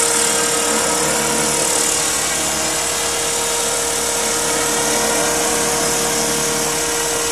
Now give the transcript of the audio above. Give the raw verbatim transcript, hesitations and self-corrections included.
(no speech)